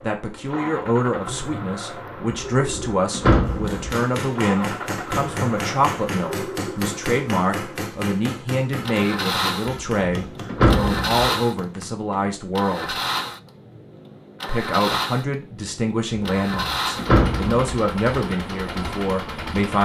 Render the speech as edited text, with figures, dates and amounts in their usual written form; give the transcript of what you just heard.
That peculiar odor of sweetness, which drifts to us with a turn of the wind, comes from a chocolate milk, whose trademark of a neat-handed maid with her little tray is known all over the civilized world. Pick out 100 distinguishing landmarks, and those who have never been here before may find